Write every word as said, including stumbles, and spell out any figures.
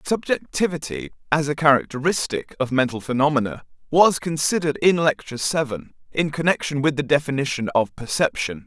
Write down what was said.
Subjectivity as a characteristic of mental phenomena was considered in Lecture seven in connection with the definition of perception.